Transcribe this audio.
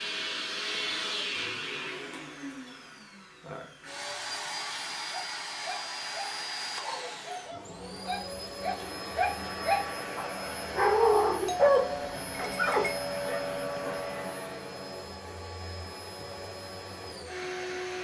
(no speech)